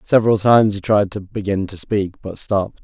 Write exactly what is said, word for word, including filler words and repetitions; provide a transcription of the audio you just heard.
Several times he tried to begin to speak, but stopped.